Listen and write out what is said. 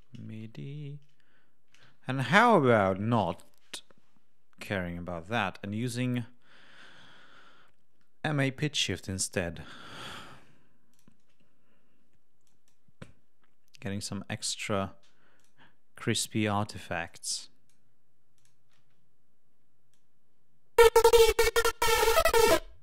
MIDI. And how about not caring about that and using MA pitch shift instead? Getting some extra crispy artifacts.